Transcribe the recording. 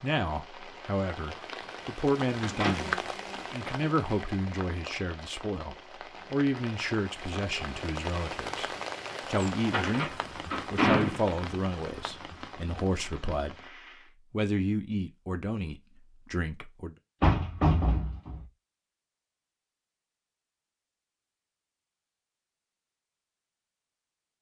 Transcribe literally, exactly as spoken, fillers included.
Now, however, the poor man was dying, and could never hope to enjoy his share of the spoil, or even ensure its possession to his relatives. "Shall we eat and drink, or shall we follow the runaways?" And the horse replied, "Whether you eat or don't eat, drink or..."